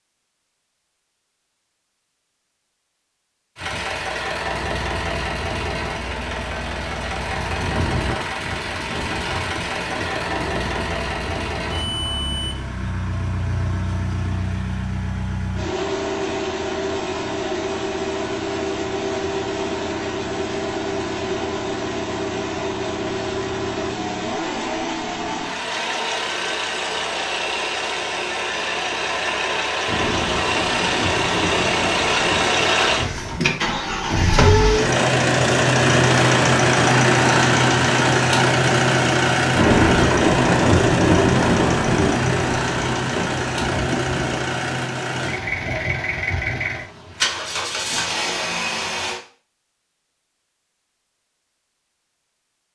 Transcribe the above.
(no speech)